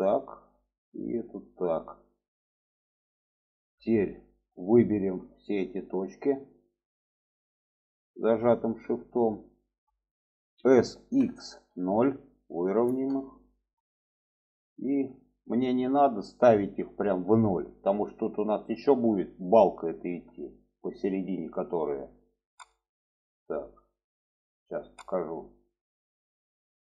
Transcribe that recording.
так. И эту так. Теперь выберем все эти точки зажатым шифтом. SX0. Выровняем их. И мне не надо ставить их прям в 0. Потому что тут у нас еще будет балка это идти. Посередине которая. Так. Сейчас покажу.